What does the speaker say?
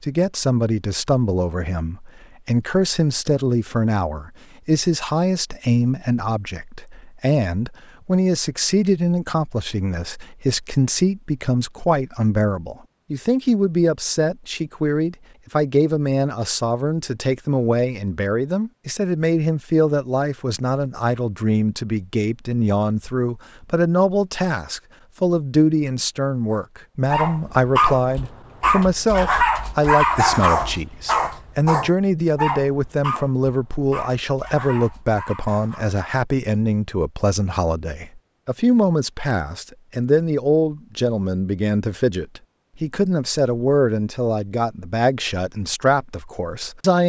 To get somebody to stumble over him and curse him steadily for an hour is his highest aim and object, and when he has succeeded in accomplishing this, his conceit becomes quite unbearable. "You think he would be upset," she queried, "if I gave a man a sovereign to take them away and bury them?" He said it made him feel that life was not an idle dream to be gaped and yawned through, but a noble task, full of duty and stern work. "Madam," I replied, "for myself, I like the smell of cheese, and the journey the other day with them from Liverpool I shall ever look back upon as a happy ending to a pleasant holiday." A few moments passed, and then the old gentleman began to fidget. He couldn't have said a word until I'd got the bag shut and strapped, of course. As I